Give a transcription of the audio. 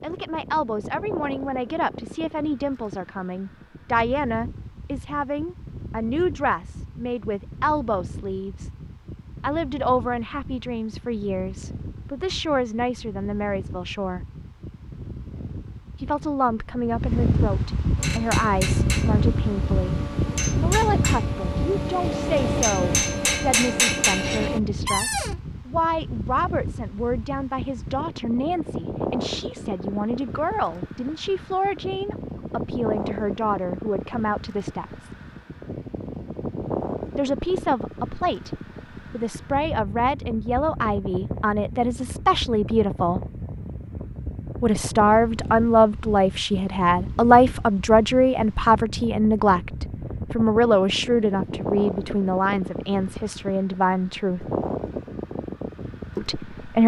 I look at my elbows every morning when I get up to see if any dimples are coming. Diana is having a new dress made with elbow sleeves. I lived it over in happy dreams for years, but this shore is nicer than the Marysville shore. She felt a lump coming up in her throat, and her eyes smarted painfully. Marilla Cuthbert, you don't say so, said Mrs. Spencer in distress. Why, Robert sent word down by his daughter, Nancy, and she said you wanted a girl. Didn't she, Flora Jane? Appealing to her daughter, who had come out to the steps. There's a piece of a plate with a spray of red and yellow ivy on it that is especially beautiful. What a starved, unloved life she had had, a life of drudgery and poverty and neglect, for Marilla was shrewd enough to read between the lines of Anne's history and divine truth.